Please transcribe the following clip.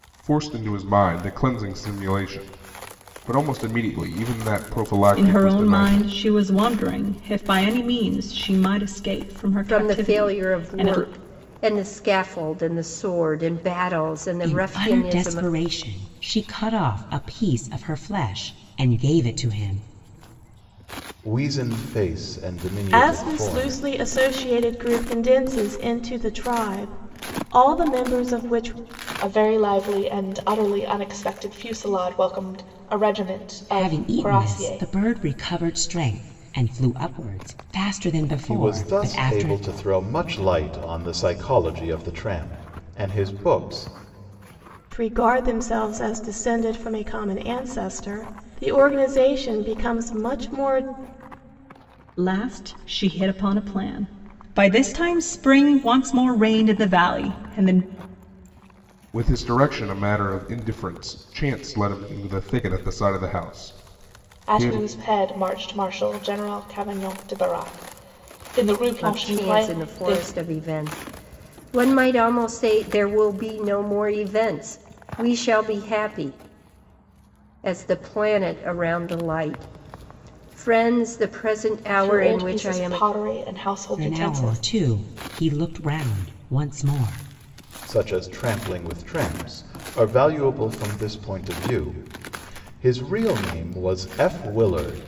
forced into his mind a cleansing simulation. But almost immediately, even that prophylactic was denied. In her own mind, she was wondering if by any means she might escape from her captivity. From the failure of work, and the scaffold, and the sword, and battles, and the ruffianism. In utter desperation, she cut off a piece of her flesh and gave it to him. Weazened face and diminutive As this form. Loosely associated group condenses into the tribe, all the members of which a very lively and utterly unexpected fusillade welcomed a regiment of Having eaten this, the bird recovered strength and flew upwards, faster than before. He was thus able to throw much light on the psychology of the tramp, and his books regard themselves as descended from a common ancestor. The organization becomes much more... Last, she hit upon a plan. By this time, spring once more reigned in the valley, and then... With his direction a matter of indifference, chance led him into the thicket at the side of the house. At whose head marched Marshal General Cavaignac de Barac. In the Rue Planche in the forest of events. One might almost say there will be no more events. We shall be happy as the planet around the light. Friends, the present hour in which I am pottery and household utensils. For an hour or two, he looked round once more. Such as trampling with tramps, are valuable from this point of view. His real name was F. Willard,